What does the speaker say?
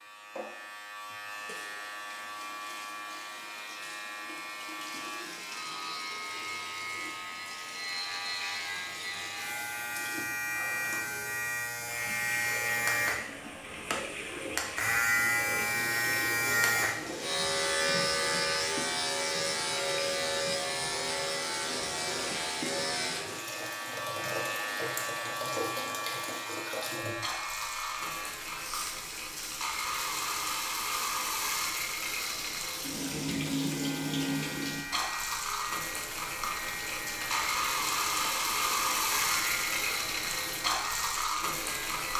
(no speech)